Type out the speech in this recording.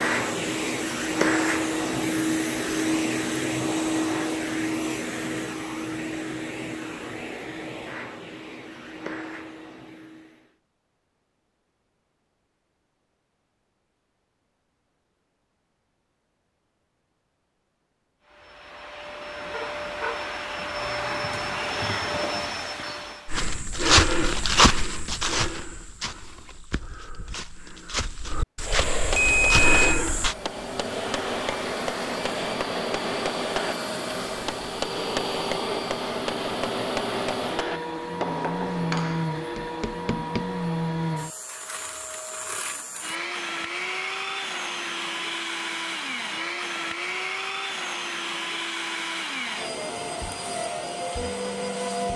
(no speech)